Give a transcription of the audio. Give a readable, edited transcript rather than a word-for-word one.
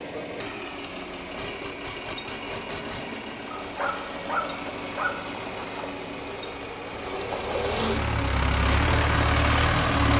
(no speech)